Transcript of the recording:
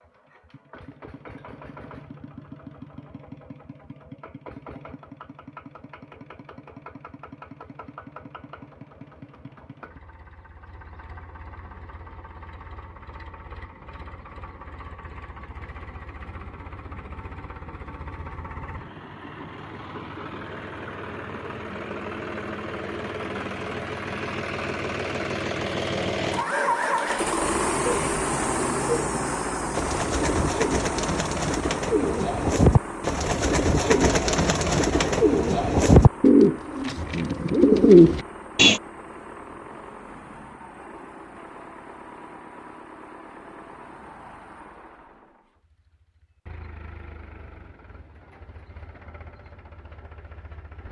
(no speech)